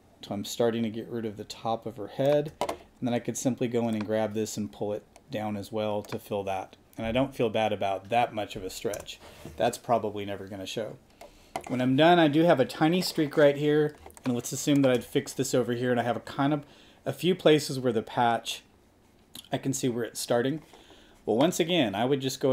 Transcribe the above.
So I'm starting to get rid of the top of her head, and then I could simply go in and grab this and pull it down as well to fill that. And I don't feel bad about that much of a stretch. That's probably never going to show. When I'm done, I do have a tiny streak right here, and let's assume that I'd fix this over here, and I have a few places where the patch, I can see where it's starting. Well, once again, I would just go